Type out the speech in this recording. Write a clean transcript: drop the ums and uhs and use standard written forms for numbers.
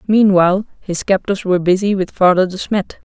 Meanwhile, his captors were busy with Father De Smet.